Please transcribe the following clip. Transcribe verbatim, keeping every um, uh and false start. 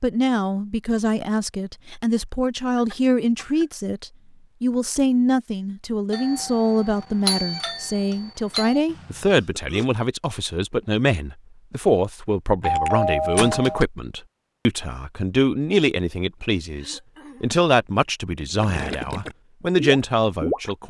But now, because I ask it, and this poor child here entreats it, you will say nothing to a living soul about the matter, say, till Friday? The third battalion will have its officers, but no men. The fourth will probably have a rendezvous and some equipment. Utah can do nearly anything it pleases, until that much-to-be-desired hour, when the Gentile vote shall call